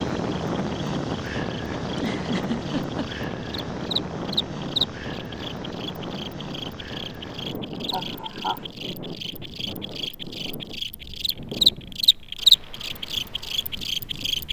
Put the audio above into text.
(no speech)